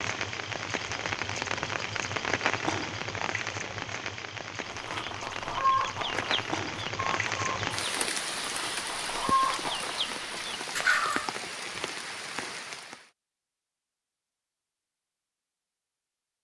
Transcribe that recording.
(no speech)